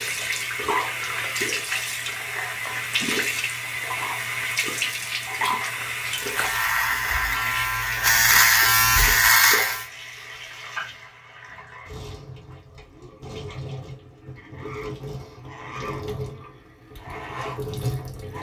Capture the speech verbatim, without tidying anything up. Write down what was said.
(no speech)